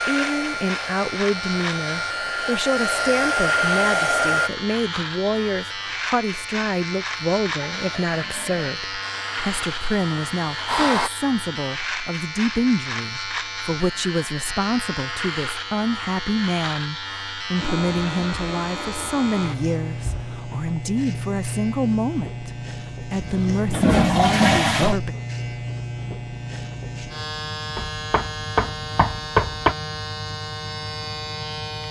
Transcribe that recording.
Even in outward demeanor, there showed a stamp of majesty that made the warrior's haughty stride look vulgar, if not absurd. Hester Prynne was now fully sensible of the deep injury for which she was responsible to this unhappy man in permitting him to lie for so many years, or indeed for a single moment, at the mercy of one whose purpose.